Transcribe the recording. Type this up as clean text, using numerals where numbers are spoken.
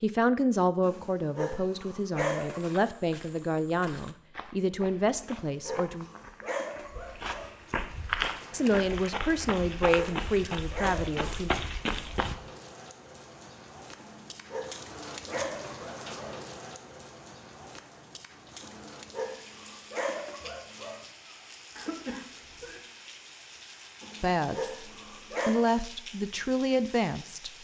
he found Gonzalvo of Cordova posted with his army on the left bank of the Garigliano, either to invest the place or to... Maximilian was personally brave and free from depravity or too... bad, and left the truly advanced